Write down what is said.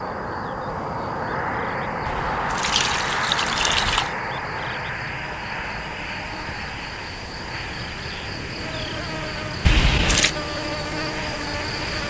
(no speech)